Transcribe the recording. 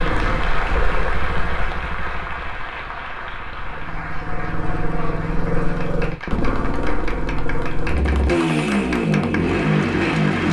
(no speech)